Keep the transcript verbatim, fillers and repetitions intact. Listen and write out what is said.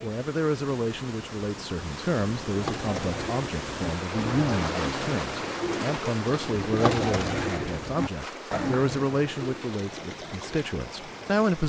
Wherever there is a relation which relates certain terms, there is a complex object formed of the union of those terms. And conversely, wherever there is a complex object, there is a relation which relates its constituents. Now in a